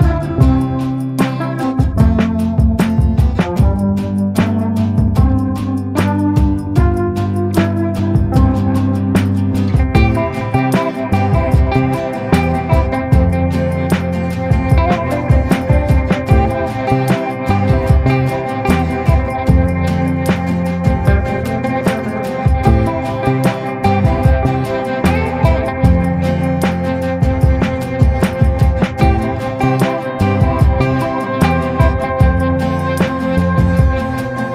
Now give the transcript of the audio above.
(no speech)